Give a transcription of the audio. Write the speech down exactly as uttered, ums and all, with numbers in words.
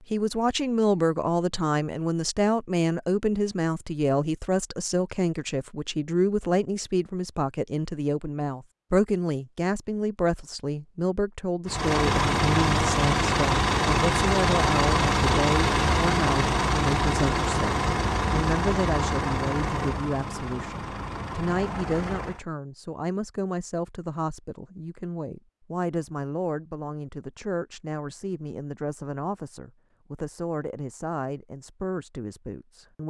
He was watching Milburgh all the time, and when the stout man opened his mouth to yell, he thrust a silk handkerchief, which he drew with lightning speed from his pocket, into the open mouth. Brokenly, gaspingly, breathlessly, Milburgh told the story of his meeting with Sam Stone, at whatsoever hour of the day or night you may present yourself. Remember that I shall be ready to give you absolution. Tonight he does not return, so I must go myself to the hospital. You can wait. Why does my lord, belonging to the church, now receive me in the dress of an officer, with a sword at his side and spurs to his boots? And